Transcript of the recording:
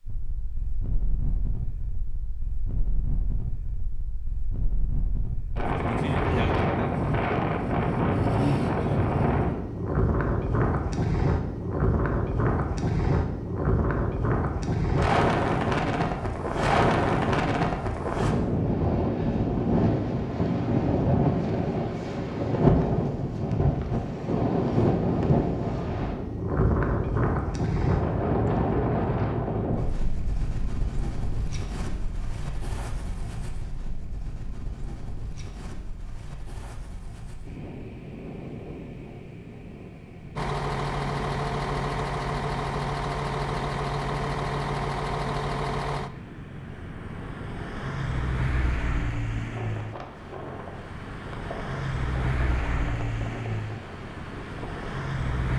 (no speech)